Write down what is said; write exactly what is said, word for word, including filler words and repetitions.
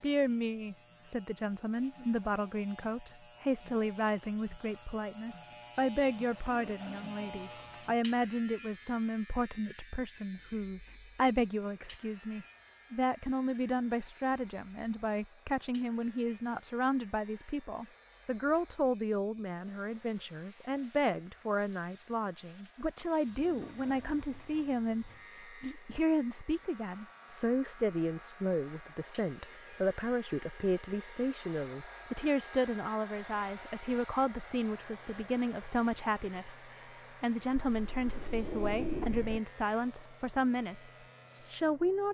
"Dear me," said the gentleman in the bottle-green coat, hastily rising with great politeness. "I beg your pardon, young lady. I imagined it was some important person who... I beg you will excuse me. That can only be done by stratagem, and by catching him when he is not surrounded by these people." The girl told the old man her adventures, and begged for a night's lodging. "What shall I do when I come to see him and hear him speak again?" So steady and slow was the descent that the parachute appeared to be stationary. The tears stood in Oliver's eyes as he recalled the scene which was the beginning of so much happiness, and the gentleman turned his face away and remained silent for some minutes. "Shall we not